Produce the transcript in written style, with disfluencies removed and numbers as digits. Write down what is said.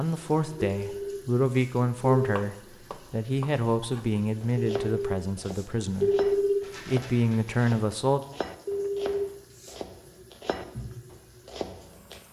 On the 4th day, Ludovico informed her that he had hopes of being admitted to the presence of the prisoner. It being the turn of assault,